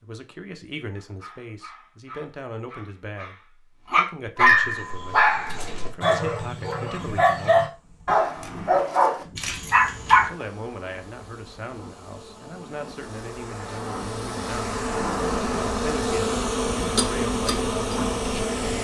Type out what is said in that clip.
There was a curious eagerness in his face as he bent down and opened his bag, taking a thin chisel from it. From his hip pocket, he took a leaf out. Until that moment, I had not heard a sound in the house, and I was not certain that anyone had ever moved down. Then again, a ray of light